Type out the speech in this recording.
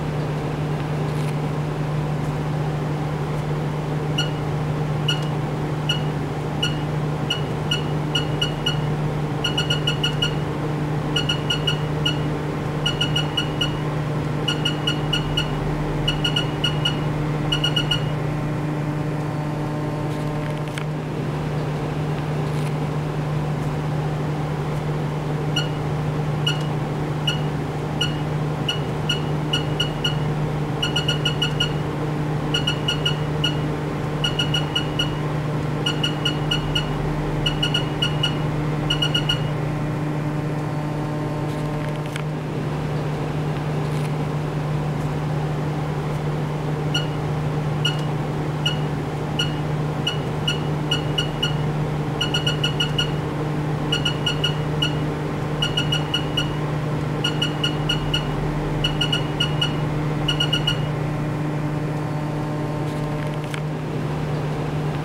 (no speech)